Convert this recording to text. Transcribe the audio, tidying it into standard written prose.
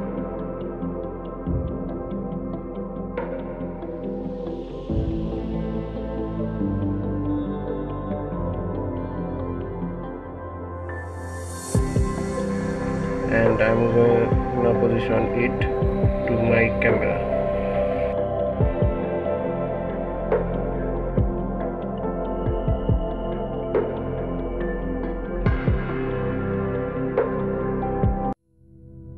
And I'm gonna position it to my camera.